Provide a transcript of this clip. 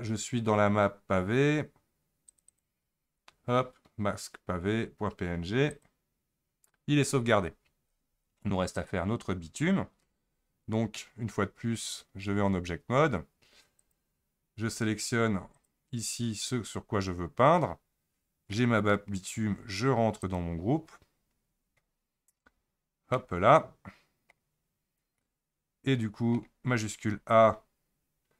je suis dans la map pavé. Hop, masque pavé.png. Il est sauvegardé. Il nous reste à faire notre bitume. Donc, une fois de plus, je vais en Object Mode. Je sélectionne ici ce sur quoi je veux peindre. J'ai ma map bitume, je rentre dans mon groupe. Hop là. Et du coup, majuscule A,